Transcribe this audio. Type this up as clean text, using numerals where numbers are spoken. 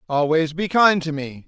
Always be kind to me.